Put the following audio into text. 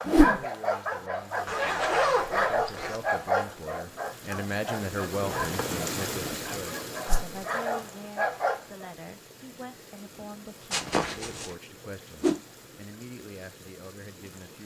And imagine that her welcome is the letter, he went and informed the king to the porch to question, and immediately after the elder had given a few